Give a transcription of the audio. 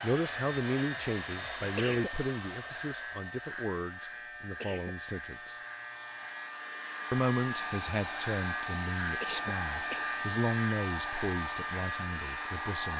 Notice how the meaning changes by merely putting the emphasis on different words in the following sentence. For a moment, his head turned to the moonlit sky, his long nose poised at right angles to the bristling